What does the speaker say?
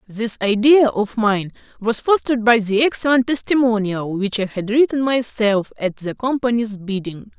This idea of mine was fostered by the excellent testimonial which I had written myself at the company's bidding.